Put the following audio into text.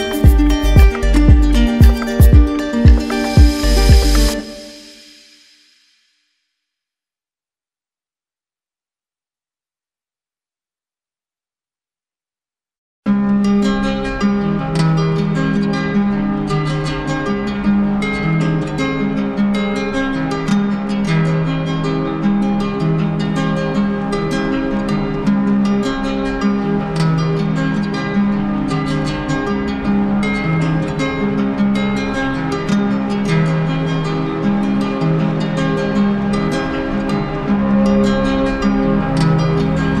(no speech)